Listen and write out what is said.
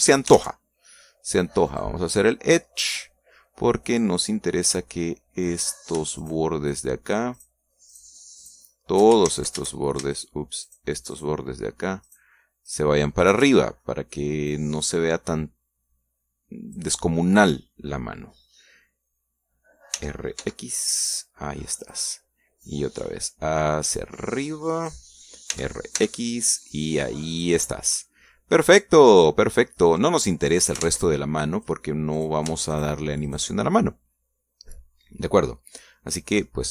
se antoja. Vamos a hacer el edge porque nos interesa que estos bordes de acá, todos estos bordes, estos bordes de acá, se vayan para arriba para que no se vea tan descomunal la mano. RX, ahí estás. Y otra vez hacia arriba, RX y ahí estás. Perfecto, perfecto. No nos interesa el resto de la mano porque no vamos a darle animación a la mano. De acuerdo. Así que pues